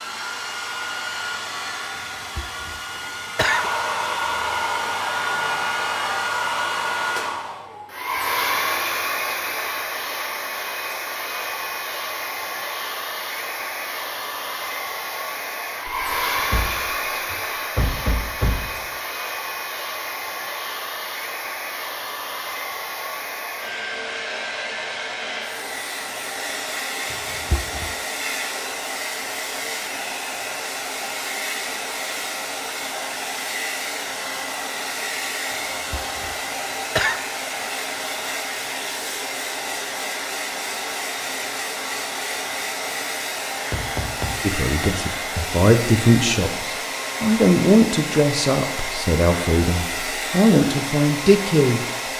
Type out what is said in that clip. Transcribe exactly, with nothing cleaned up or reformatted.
before he gets five different shops. I don't want to dress up, said Elfrida. I want to find Dickie.